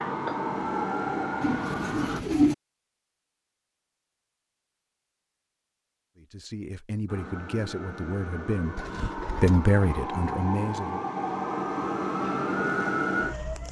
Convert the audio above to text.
To see if anybody could guess at what the word had been, then buried it under a maze of